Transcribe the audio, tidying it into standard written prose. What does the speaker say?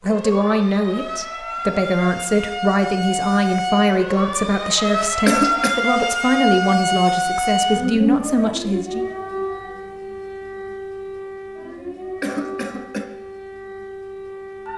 How do I know it? The beggar answered, writhing his eye in fiery glance about the sheriff's tent. But Roberts finally won his largest success was due not so much to his genius.